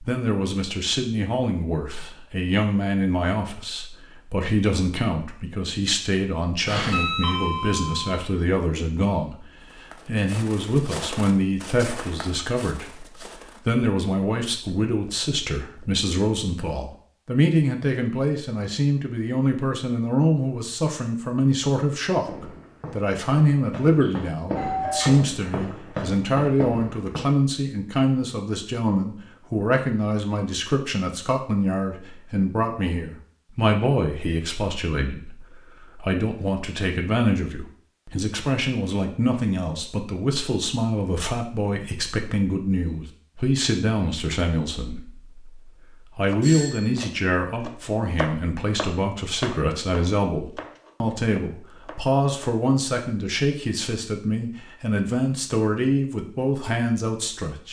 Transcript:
Then there was Mr. Sidney Hollingworth, a young man in my office, but he doesn't count because he stayed on chatting with me about business after the others had gone, and he was with us when the theft was discovered. Then there was my wife's widowed sister, Mrs. Rosenthal. The meeting had taken place, and I seemed to be the only person in the room who was suffering from any sort of shock. That I find him at liberty now, it seems to me, is entirely owing to the clemency and kindness of this gentleman who recognized my description at Scotland Yard and brought me here. "My boy," he expostulated, "I don't want to take advantage of you." His expression was like nothing else but the wistful smile of a fat boy expecting good news. "Please sit down, Mr. Samuelson." I wheeled an easy chair up for him and placed a box of cigarettes at his elbow. On the table, paused for 1 second to shake his fist at me, and advanced toward Eve with both hands outstretched.